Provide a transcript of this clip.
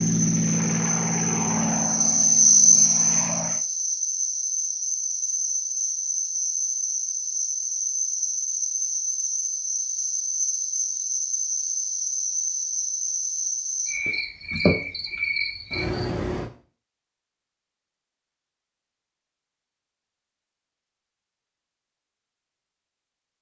(no speech)